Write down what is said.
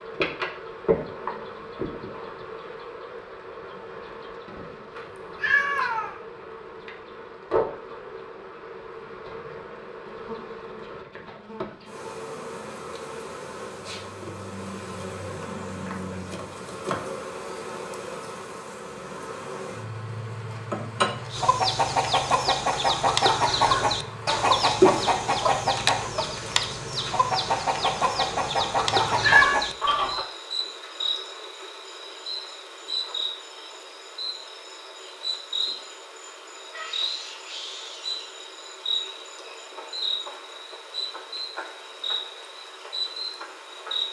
(no speech)